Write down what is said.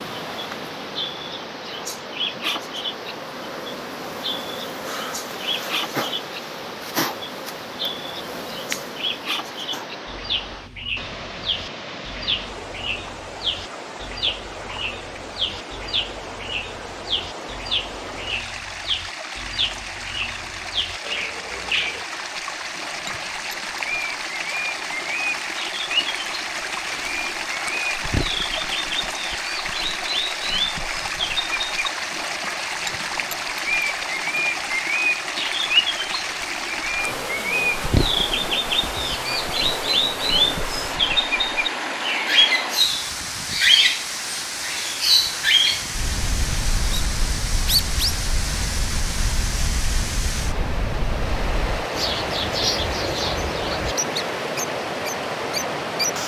(no speech)